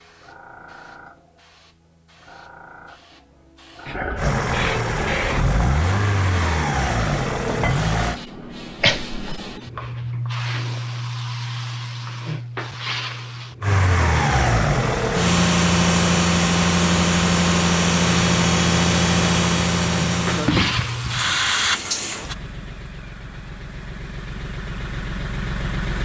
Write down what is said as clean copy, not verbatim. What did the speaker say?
(no speech)